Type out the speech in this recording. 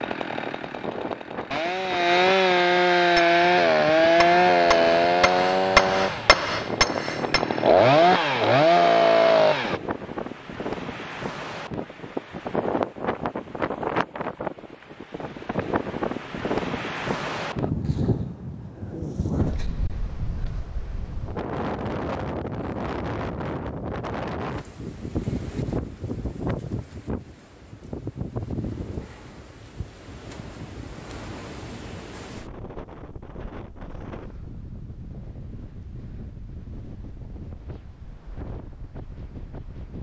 (no speech)